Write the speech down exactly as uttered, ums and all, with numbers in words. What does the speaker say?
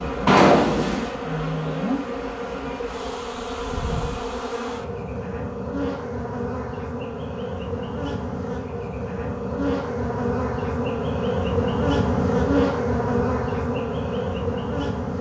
(no speech)